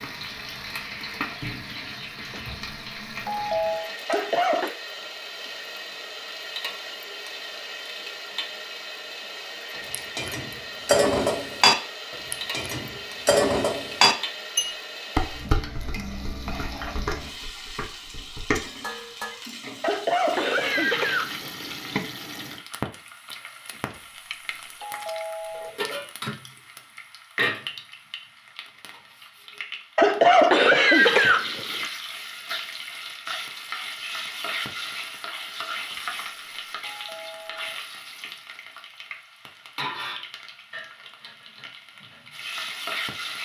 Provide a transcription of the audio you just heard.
(no speech)